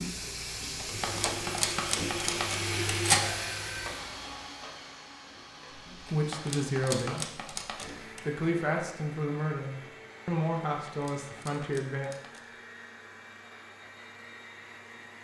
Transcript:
Which did the zero be? The caliph asked him for the murder. More hostile as the frontier advanced.